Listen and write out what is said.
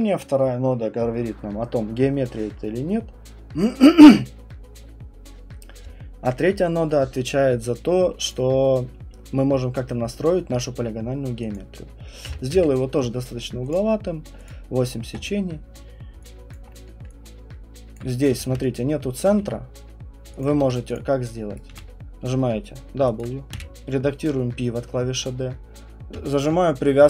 Вторая нода говорит нам о том, геометрия это или нет. А третья нода отвечает за то, что мы можем как-то настроить нашу полигональную геометрию. Сделаю его тоже достаточно угловатым. 8 сечений. Здесь, смотрите, нету центра. Вы можете как сделать? Нажимаете W. Редактируем Pivot, клавиша D. Зажимаю привязку.